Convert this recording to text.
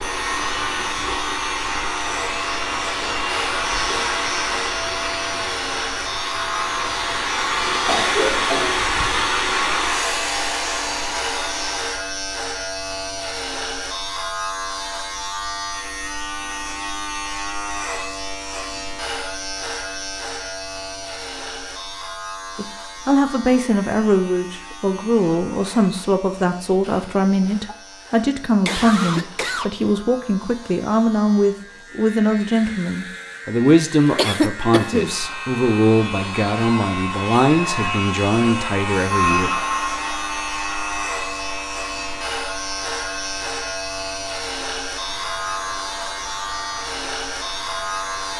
I'll have a basin of arrowroot or gruel or some slop of that sort after a minute. I did come upon him, but he was walking quickly, arm in arm with another gentleman. By the wisdom of the pontiffs, overruled by God Almighty, the lines have been drawn tighter every year.